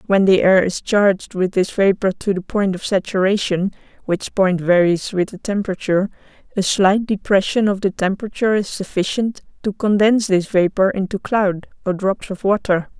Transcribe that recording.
When the air is charged with this vapor to the point of saturation, which point varies with the temperature, a slight depression of the temperature is sufficient to condense this vapor into cloud or drops of water.